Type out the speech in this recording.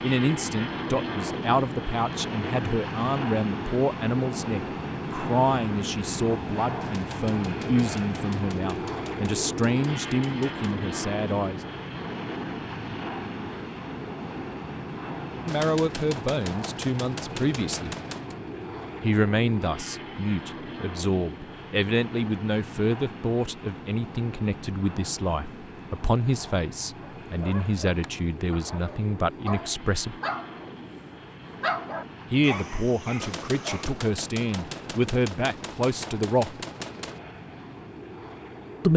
In an instant, Dot was out of the pouch and had her arm round the poor animal's neck, crying as she saw blood and foam oozing from her mouth, and a strange dim look in her sad eyes. Marrow of her bones 2 months previously. He remained thus, mute, absorbed, evidently with no further thought of anything connected with this life. Upon his face and in his attitude there was nothing but inexpressible. Here the poor hunted creature took her stand, with her back close to the rock.